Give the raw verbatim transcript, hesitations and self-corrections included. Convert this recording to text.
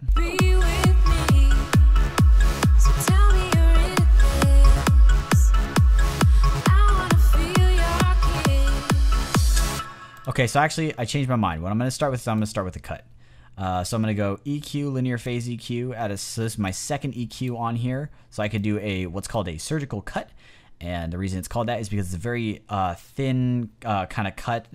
Be with me, so tell me you're in this. I wanna feel your kiss. Okay, so actually I changed my mind. What I'm gonna start with is I'm gonna start with the cut. Uh, so I'm going to go E Q, linear phase E Q, add a, so this is my second E Q on here. So I could do a what's called a surgical cut. And the reason it's called that is because it's a very uh, thin uh, kind of cut.